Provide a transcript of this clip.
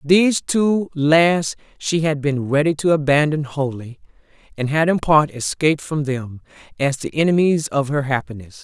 These two last she had been ready to abandon wholly, and had in part escaped from them as the enemies of her happiness.